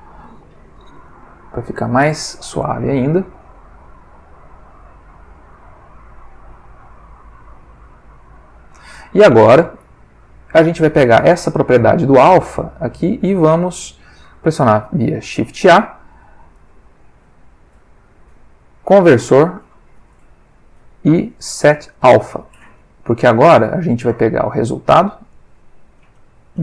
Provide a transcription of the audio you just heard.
para ficar mais suave ainda. E agora a gente vai pegar essa propriedade do alfa aqui e vamos pressionar via Shift A, conversor e set alpha, porque agora a gente vai pegar o resultado